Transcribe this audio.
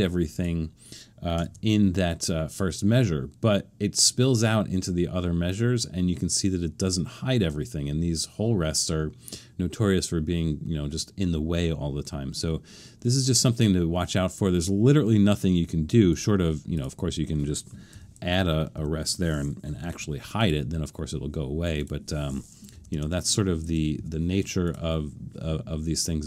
everything in that first measure, but it spills out into the other measures, and you can see that it doesn't hide everything. And these hole rests are notorious for being, just in the way all the time. So this is just something to watch out for. There's literally nothing you can do short of, of course you can just add a rest there and actually hide it. Then of course it'll go away. But that's sort of the nature of these things.